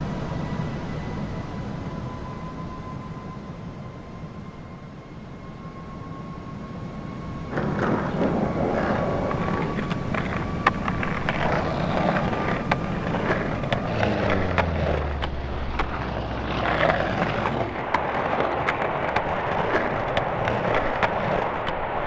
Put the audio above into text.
(no speech)